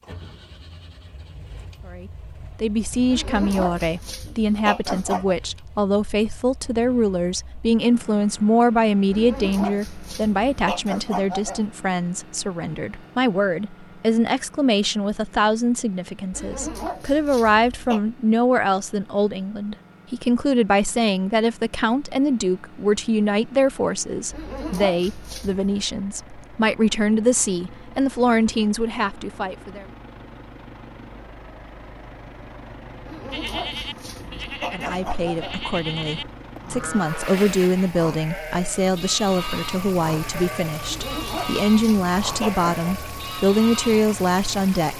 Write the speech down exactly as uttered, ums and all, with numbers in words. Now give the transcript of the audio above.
They besiege Camaiore, the inhabitants of which, although faithful to their rulers, being influenced more by immediate danger than by attachment to their distant friends, surrendered. My word is an exclamation with a thousand significances. Could have arrived from nowhere else than Old England. He concluded by saying that if the Count and the Duke were to unite their forces, they, the Venetians, might return to the sea, and the Florentines would have to fight for their... And I paid accordingly. Six months overdue in the building, I sailed the Shelliver to Hawaii to be finished. The engine lashed to the bottom, building materials lashed on deck,